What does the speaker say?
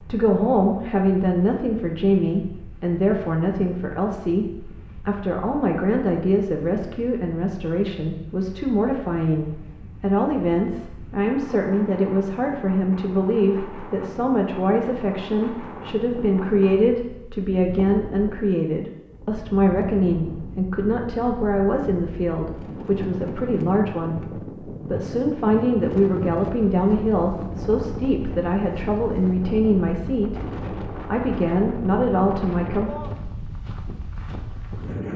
To go home, having done nothing for Jamie, and therefore nothing for Elsie, after all my grand ideas of rescue and restoration, was too mortifying. At all events, I am certain that it was hard for him to believe that so much wise affection should have been created to be again uncreated. I lost my reckoning, and could not tell where I was in the field, which was a pretty large one. But soon finding that we were galloping down a hill so steep that I had trouble in retaining my seat, I began, not at all to my comfort,